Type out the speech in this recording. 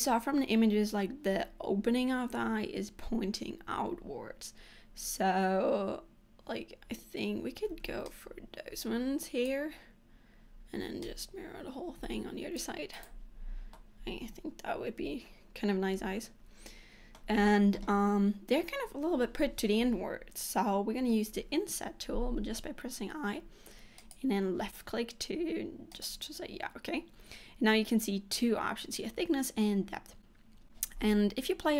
saw from the images, like the opening of the eye is pointing outwards. So like I think we could go for those ones here and then just mirror the whole thing on the other side. I think that would be kind of nice eyes. And they're kind of a little bit put to the inwards, so we're going to use the inset tool just by pressing I and then left click to just to say yeah, okay. And now you can see two options here, thickness and depth. And if you play